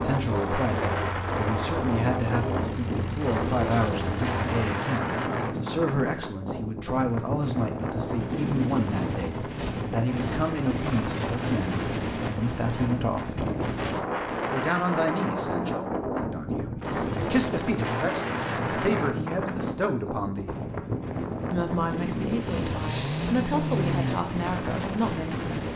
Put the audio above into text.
potentially credible, but we certainly had to have him sleeping 4 or 5 hours completely day at camp. To serve her excellence he would try with all his might not to sleep even 1 that day, but that he would come in obedience to her command, and with that he went off. "Go down on thy knees, Sancho," said Don Quixote, "and kiss the feet of his excellence for the favour he hath bestowed upon thee." "Of mine makes the easier tie, and the tussle we had half an hour ago has not mended matters.